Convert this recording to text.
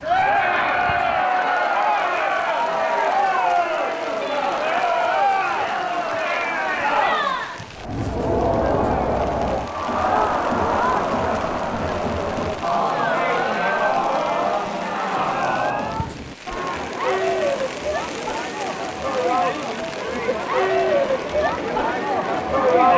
(no speech)